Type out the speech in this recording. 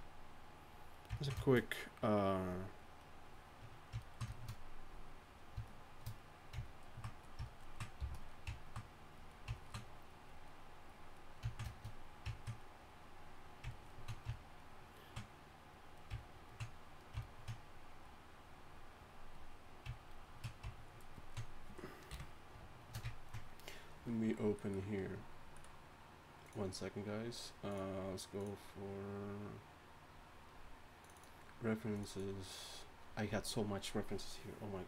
Just a quick let me open here. 1 second, guys. Let's go for references. I had so much references here. Oh my